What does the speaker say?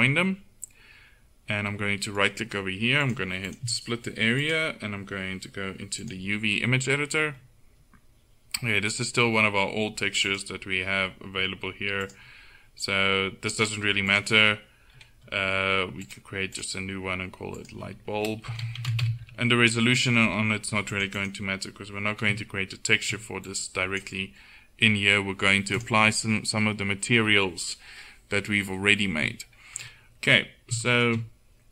join them. And I'm going to right click over here. I'm going to hit split the area, and I'm going to go into the UV image editor. Okay, this is still one of our old textures that we have available here. So this doesn't really matter. We could create just a new one and call it light bulb. And the resolution on it's not really going to matter, because we're not going to create a texture for this directly in here. We're going to apply some of the materials that we've already made. Okay, so